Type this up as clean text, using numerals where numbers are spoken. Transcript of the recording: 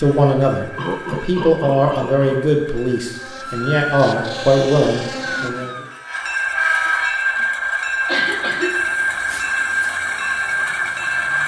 to one another. The people are a very good police, and yet are quite willing to...